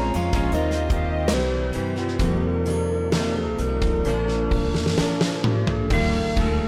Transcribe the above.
(no speech)